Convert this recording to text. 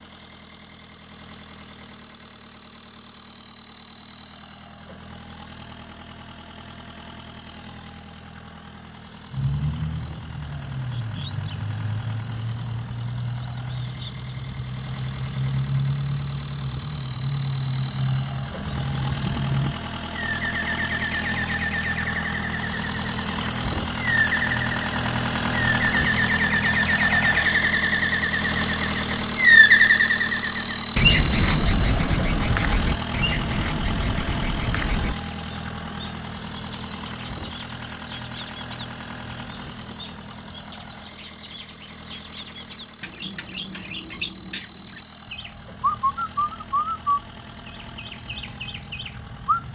(no speech)